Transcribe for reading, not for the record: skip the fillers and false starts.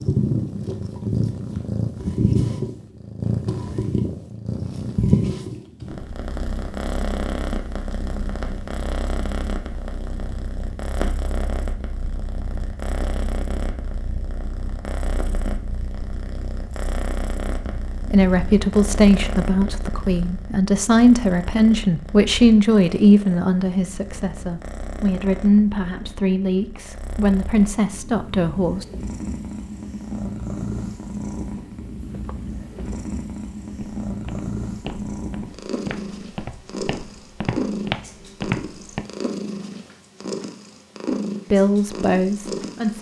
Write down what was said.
in a reputable station about the Queen, and assigned her a pension, which she enjoyed even under his successor. We had ridden perhaps 3 leagues, when the princess stopped her horse. Bills, bows, and